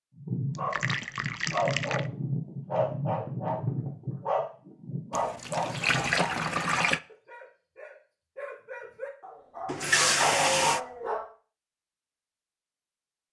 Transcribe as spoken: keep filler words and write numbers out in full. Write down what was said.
(no speech)